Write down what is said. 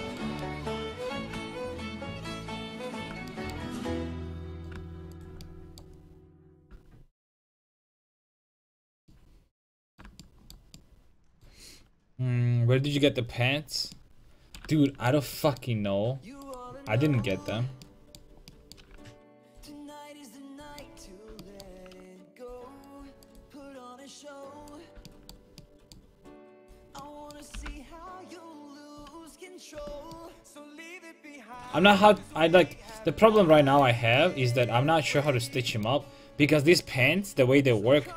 Where did you get the pants? Dude, I don't fucking know. I didn't get them. I'm not how the problem right now I have is that I'm not sure how to stitch him up because these pants, the way they work,